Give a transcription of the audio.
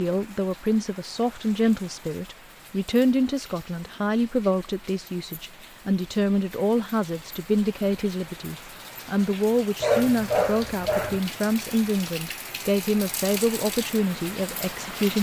Beale, though a prince of a soft and gentle spirit, returned into Scotland highly provoked at this usage, and determined at all hazards to vindicate his liberty, and the war which soon after broke out between France and England gave him a favourable opportunity of executing